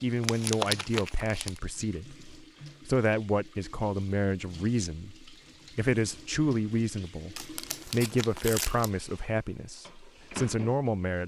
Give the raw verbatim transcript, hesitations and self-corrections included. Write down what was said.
even when no ideal passion preceded, so that what is called a marriage of reason, if it is truly reasonable, may give a fair promise of happiness, since a normal marriage